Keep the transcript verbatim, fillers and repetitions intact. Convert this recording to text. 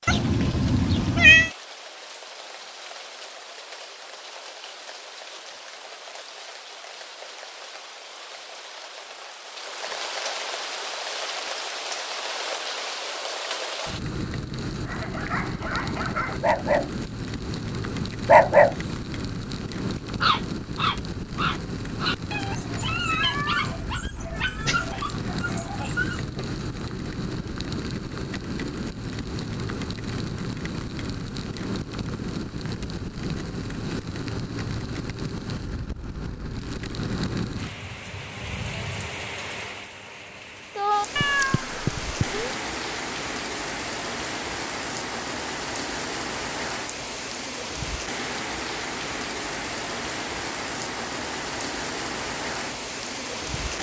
(no speech)